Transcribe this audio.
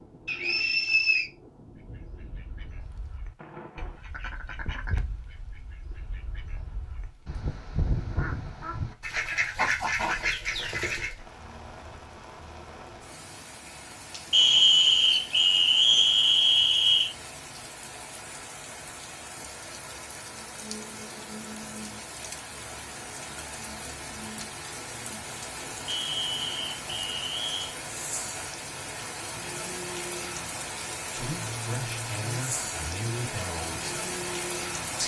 Fresh air and new bells.